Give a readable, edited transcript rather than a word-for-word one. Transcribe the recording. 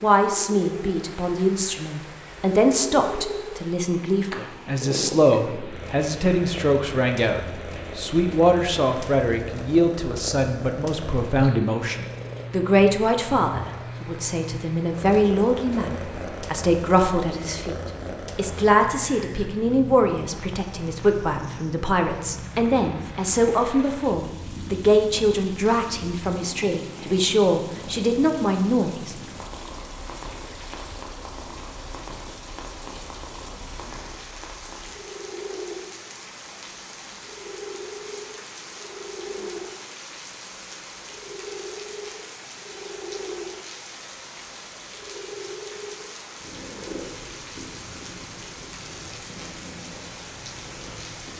Wise Smee beat upon the instrument, and then stopped to listen gleefully. As the slow, hesitating strokes rang out, Sweetwater saw Frederick yield to a sudden but most profound emotion. "The Great White Father," he would say to them in a very lordly manner, as they groveled at his feet, "is glad to see the Piccaninny warriors protecting his wigwam from the pirates." And then, as so often before, the gay children dragged him from his tree. To be sure, she did not mind noise.